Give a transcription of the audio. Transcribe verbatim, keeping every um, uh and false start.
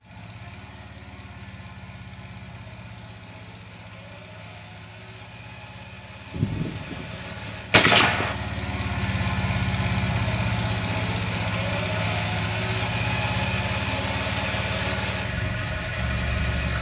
(no speech)